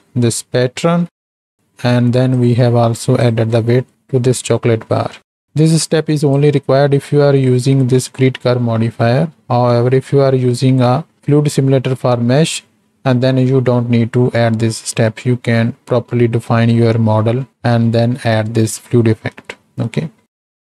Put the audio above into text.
this pattern, and then we have also added the weight to this chocolate bar. This step is only required if you are using this grid curve modifier. However, if you are using a fluid simulator for mesh, and then you don't need to add this step, you can properly define your model and then add this fluid effect. Okay,